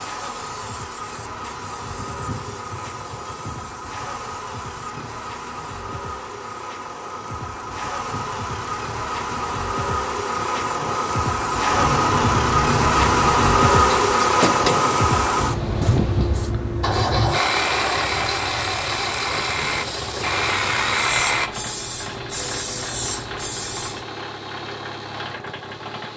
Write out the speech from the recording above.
(no speech)